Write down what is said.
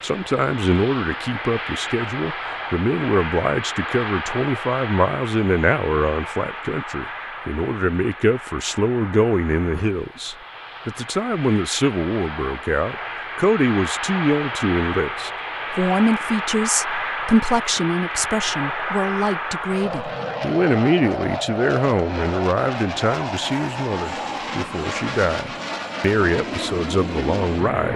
Sometimes, in order to keep up the schedule, the men were obliged to cover 25 miles in an hour on flat country in order to make up for slower going in the hills. At the time when the Civil War broke out, Cody was too young to enlist. Form and features, complexion and expression were alike degraded. He went immediately to their home and arrived in time to see his mother before she died. Airy episodes of The Long Ride